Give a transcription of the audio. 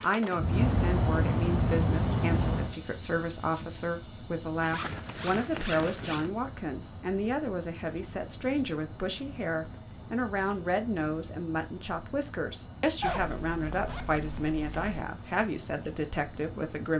I know if you send word it means business, answered the Secret Service officer with a laugh. One of the pair was John Watkins, and the other was a heavy-set stranger with bushy hair and a round red nose and mutton-chopped whiskers. "Guess you haven't rounded up quite as many as I have you?" said the detective with a grim